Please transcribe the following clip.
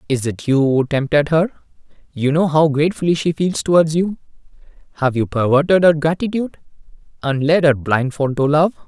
Is it you who tempted her? You know how gratefully she feels towards you? Have you perverted her gratitude and led her blindfold to love?